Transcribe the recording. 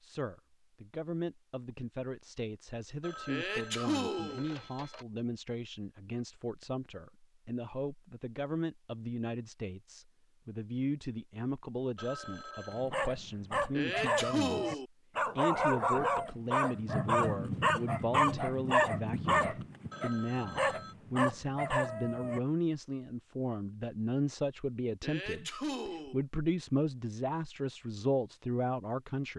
Sir, the government of the Confederate States has hitherto forborne from any hostile demonstration against Fort Sumter, in the hope that the government of the United States, with a view to the amicable adjustment of all questions between the two governments, and to avert the calamities of war, would voluntarily evacuate. And now, when the South has been erroneously informed that none such would be attempted, would produce most disastrous results throughout our country.